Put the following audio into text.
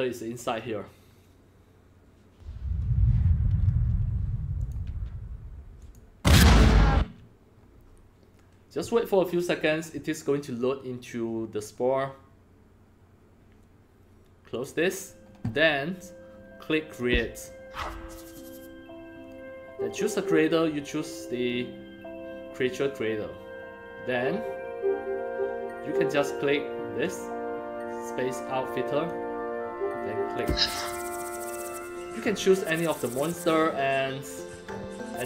It's inside here. Just wait for a few seconds. It is going to load into the Spore. Close this, then click create. Then choose a creator. You choose the creature creator. Then you can just click this Space Outfitter, then click. You can choose any of the monster and